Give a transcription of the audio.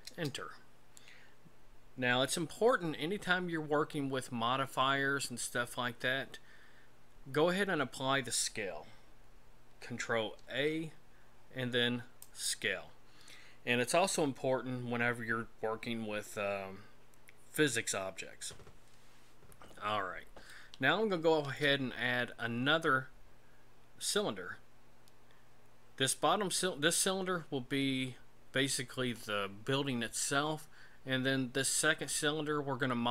enter. Now it's important anytime you're working with modifiers and stuff like that, go ahead and apply the scale. Control A and then scale. And it's also important whenever you're working with physics objects. Alright, now I'm going to go ahead and add another cylinder. This cylinder will be basically the building itself, and then this second cylinder we're going to